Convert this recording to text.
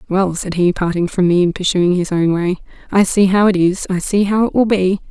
"Well," said he, parting from me and pursuing his own way, "I see how it is, I see how it will be.